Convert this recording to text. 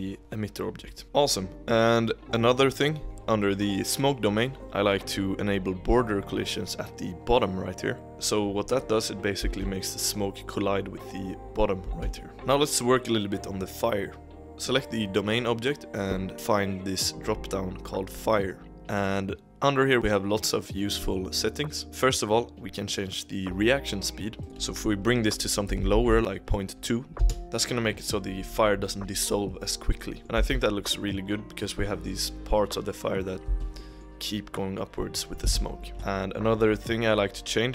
the emitter object. Awesome. And another thing, under the smoke domain, I like to enable border collisions at the bottom right here. So what that does, it basically makes the smoke collide with the bottom right here. Now let's work a little bit on the fire. Select the domain object and find this drop down called fire. And under here we have lots of useful settings. First of all, we can change the reaction speed. So if we bring this to something lower, like 0.2, that's gonna make it so the fire doesn't dissolve as quickly. And I think that looks really good because we have these parts of the fire that keep going upwards with the smoke. And another thing I like to change